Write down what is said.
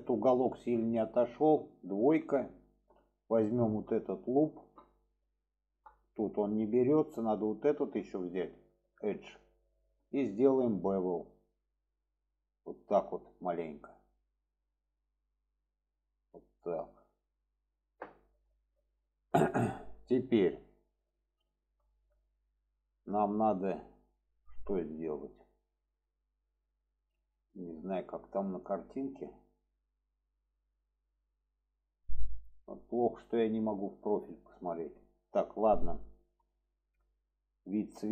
Уголок сильно не отошел. 2. Возьмем вот этот луп. Тут он не берется. Надо вот этот еще взять. Edge. И сделаем bevel. Вот так вот маленько. Вот так. Теперь нам надо что сделать? Не знаю, как там на картинке. Вот плохо, что я не могу в профиль посмотреть. Так, ладно. Вид цвета.